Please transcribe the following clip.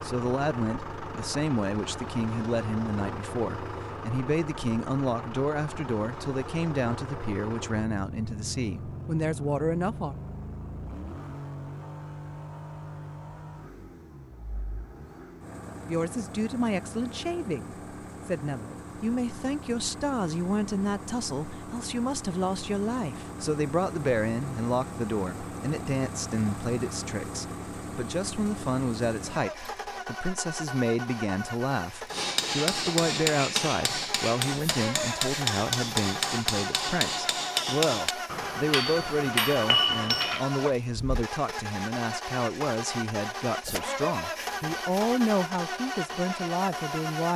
So the lad went the same way which the king had led him the night before, and he bade the king unlock door after door till they came down to the pier which ran out into the sea. When there's water enough on. Yours is due to my excellent shaving, said Neville. You may thank your stars you weren't in that tussle, else you must have lost your life. So they brought the bear in and locked the door, and it danced and played its tricks. But just when the fun was at its height, the princess's maid began to laugh. She left the white bear outside, while he went in and told her how it had danced and played its pranks. Well, they were both ready to go, and on the way his mother talked to him and asked how it was he had got so strong. We all know how he was burnt alive for being wise.